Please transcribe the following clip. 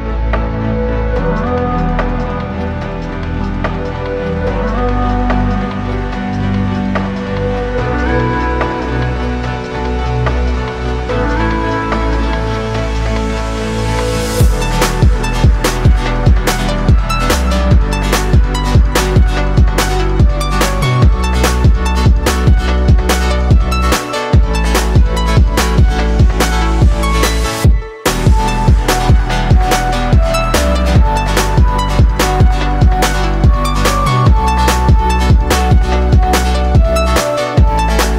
(no speech)